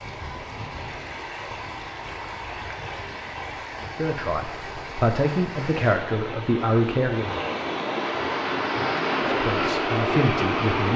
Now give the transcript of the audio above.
Third try, partaking of the character of the Araucarian. Points of affinity with the